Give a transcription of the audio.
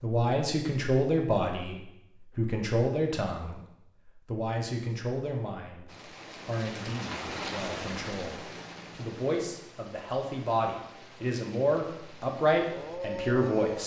The wise who control their body, who control their tongue, the wise who control their mind, are indeed well controlled. To the voice of the healthy body, it is a more upright and pure voice.